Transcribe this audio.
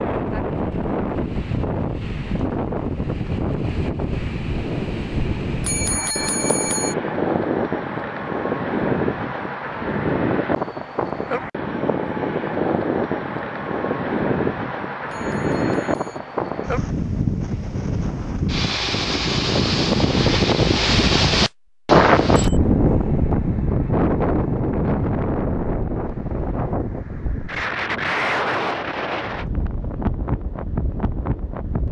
(no speech)